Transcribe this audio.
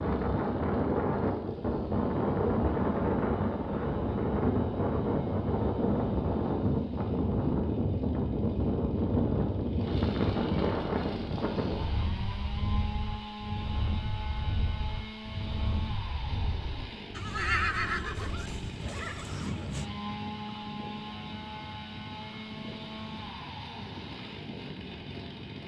(no speech)